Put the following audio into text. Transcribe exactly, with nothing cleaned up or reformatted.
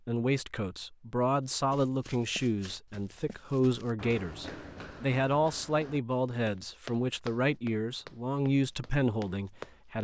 and waistcoats, broad, solid-looking shoes, and thick hose or gaiters. They had all slightly bald heads, from which the right ears, long used to pen-holding, had